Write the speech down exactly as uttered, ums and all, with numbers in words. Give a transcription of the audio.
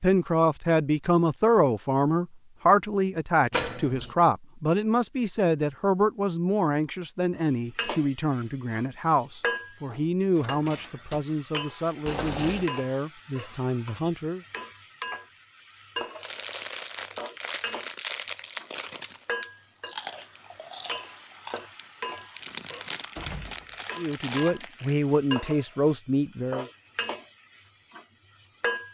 Pencroft had become a thorough farmer, heartily attached to his crop. But it must be said that Herbert was more anxious than any to return to Granite House, for he knew how much the presence of the settlers was needed there this time of the hunter. To do it, we wouldn't taste roast meat very